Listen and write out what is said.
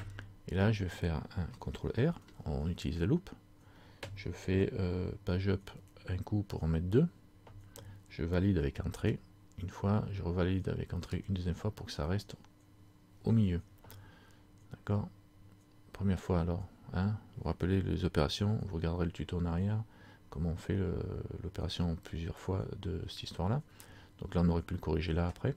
Et là, je vais faire un CTRL R, on utilise la loupe. Je fais page up un coup pour en mettre 2. Je valide avec entrée. Une fois, je revalide avec entrée une deuxième fois pour que ça reste au milieu. D'accord? Première fois alors, hein, vous rappelez les opérations, vous regarderez le tuto en arrière, comment on fait l'opération plusieurs fois de cette histoire-là. Donc là, on aurait pu le corriger là après.